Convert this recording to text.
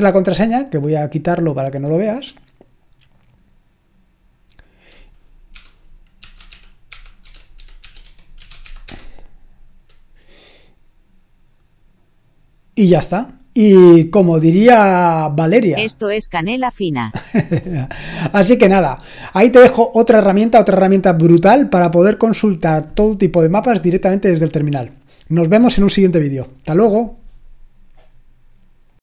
la contraseña, que voy a quitarlo para que no lo veas. Y ya está. Y como diría Valeria, esto es canela fina. Así que nada, ahí te dejo otra herramienta brutal para poder consultar todo tipo de mapas directamente desde el terminal. Nos vemos en un siguiente vídeo. Hasta luego.